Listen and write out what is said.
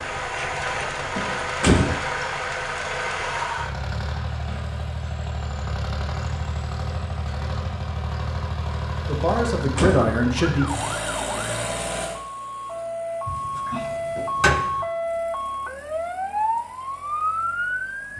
The bars of the gridiron should be